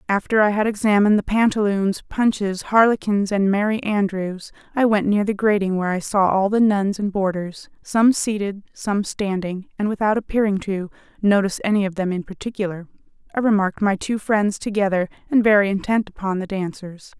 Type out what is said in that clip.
After I had examined the pantaloons, Punches, Harlequins, and Merry Andrews, I went near the grating where I saw all the nuns and boarders, some seated, some standing, and without appearing to notice any of them in particular. I remarked my 2 friends together and very intent upon the dancers.